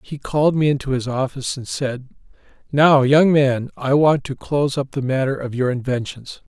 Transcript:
He called me into his office and said, "Now, young man, I want to close up the matter of your inventions.